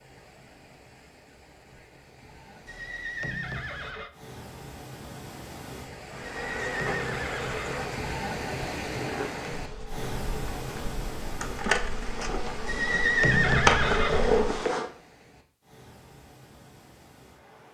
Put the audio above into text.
(no speech)